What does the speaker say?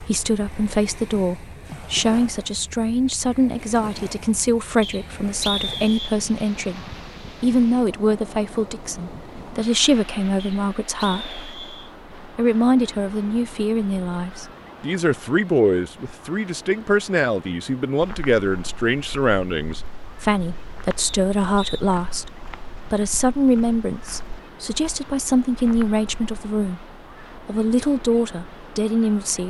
He stood up and faced the door, showing such a strange, sudden anxiety to conceal Frederick from the sight of any person entering, even though it were the faithful Dixon, that a shiver came over Margaret's heart. It reminded her of the new fear in their lives. These are 3 boys with 3 distinct personalities who've been lumped together in strange surroundings. Fanny, that stirred her heart at last, but a sudden remembrance, suggested by something in the arrangement of the room, of a little daughter dead in infancy